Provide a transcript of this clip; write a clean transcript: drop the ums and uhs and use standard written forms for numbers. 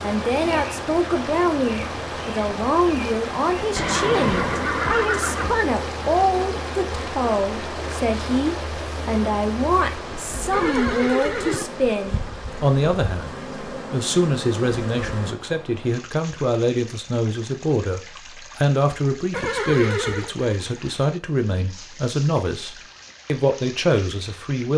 And then out spoke a brownie with a long beard on his chin. "I have spun up all the tow," said he, "and I want some more to spin." On the other hand, as soon as his resignation was accepted, he had come to Our Lady of the Snows as a boarder, and after a brief experience of its ways had decided to remain as a novice, give what they chose as a free will